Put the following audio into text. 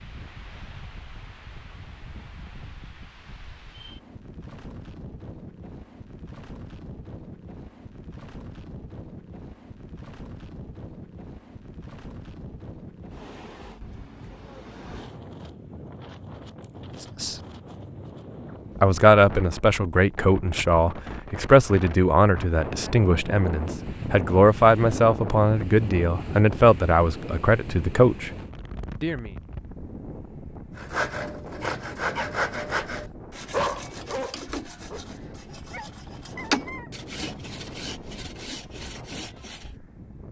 I was got up in a special great coat and shawl, expressly to do honor to that distinguished eminence, had glorified myself upon it a good deal, and had felt that I was a credit to the coach. Dear me.